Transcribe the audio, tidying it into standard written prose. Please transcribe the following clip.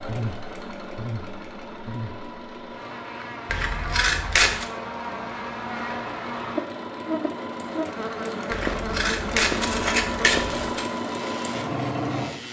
(no speech)